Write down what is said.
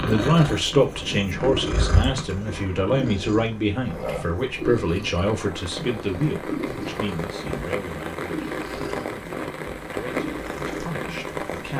The driver stopped to change horses. I asked him if he would allow me to ride behind, for which privilege I offered to skid the wheel, which means he regularly punished.